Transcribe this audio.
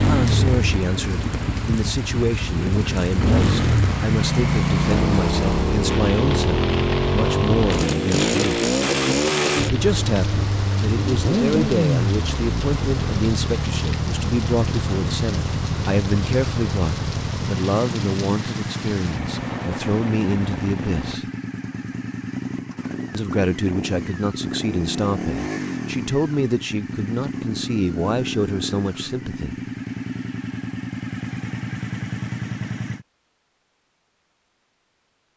"Ah, sir," she answered, "in the situation in which I am placed, I must think of defending myself against my own self, much more than against you." It just happened that it was the very day on which the appointment of the inspectorship was to be brought before the Senate. I have been carefully guarded, but love and the want of experience have thrown me into the abyss. Of gratitude which I could not succeed in stopping, she told me that she could not conceive why I showed her so much sympathy.